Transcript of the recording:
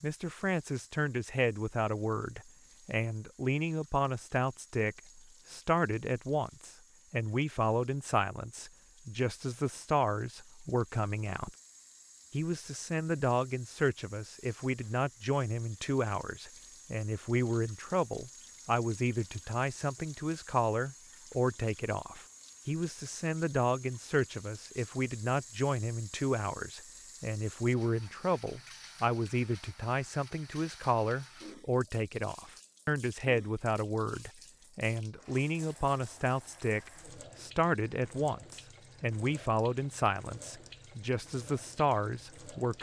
Mr. Francis turned his head without a word, and, leaning upon a stout stick, started at once, and we followed in silence, just as the stars were coming out. He was to send the dog in search of us if we did not join him in 2 hours, and if we were in trouble, I was either to tie something to his collar or take it off. He was to send the dog in search of us if we did not join him in 2 hours, and if we were in trouble, I was either to tie something to his collar or take it off. He turned his head without a word, and, leaning upon a stout stick, started at once, and we followed in silence, just as the stars were